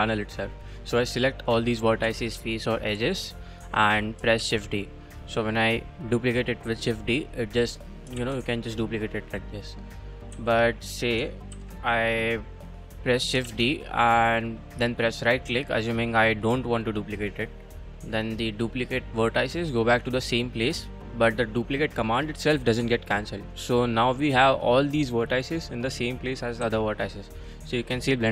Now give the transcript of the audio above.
panel itself. So I select all these vertices, face or edges and press Shift D. So when I duplicate it with Shift D, it just, you can just duplicate it like this. But say I press Shift D and then press right click, assuming I don't want to duplicate it, then the duplicate vertices go back to the same place, but the duplicate command itself doesn't get cancelled. So now we have all these vertices in the same place as the other vertices. So you can see